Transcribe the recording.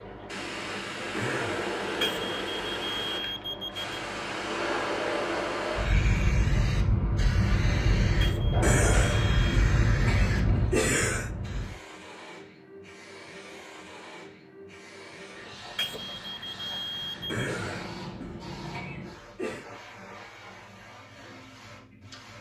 (no speech)